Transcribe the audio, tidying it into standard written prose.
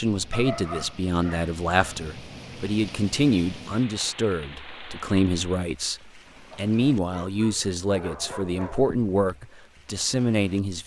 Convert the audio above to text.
was paid to this beyond that of laughter, but he had continued, undisturbed, to claim his rights, and meanwhile used his legates for the important work disseminating his